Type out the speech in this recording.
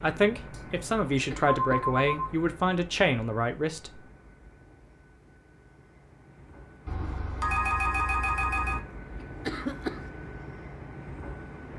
I think, if some of you should try to break away, you would find a chain on the right wrist.